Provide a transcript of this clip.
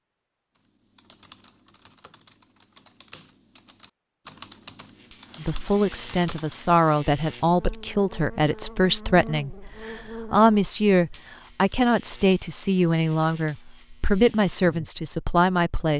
The full extent of a sorrow that had all but killed her at its first threatening. "Ah, monsieur, I cannot stay to see you any longer. Permit my servants to supply my place.